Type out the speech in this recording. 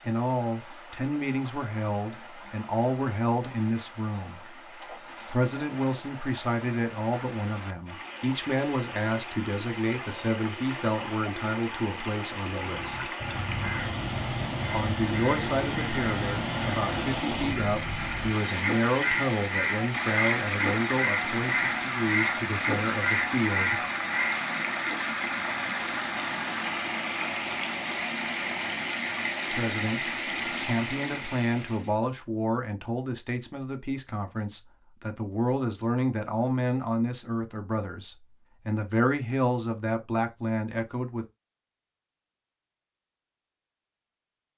In all, 10 meetings were held, and all were held in this room. President Wilson presided at all but one of them. Each man was asked to designate the 7 he felt were entitled to a place on the list. On the north side of the pyramid, about 50 feet up, there is a narrow tunnel that runs down at an angle of 26 degrees to the center of the field. President championed a plan to abolish war and told the statesmen of the Peace Conference that the world is learning that all men on this earth are brothers, and the very hills of that black land echoed with